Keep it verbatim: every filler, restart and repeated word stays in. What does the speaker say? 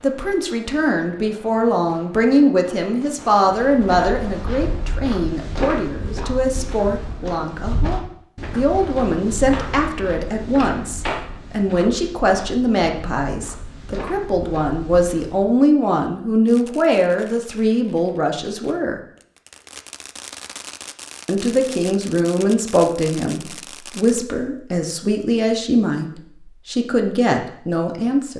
The prince returned before long, bringing with him his father and mother and a great train of courtiers to escort Lanka home. The old woman sent after it at once, and when she questioned the magpies, the crippled one was the only one who knew where the three bulrushes were. She went to the king's room and spoke to him. Whisper as sweetly as she might, she could get no answer.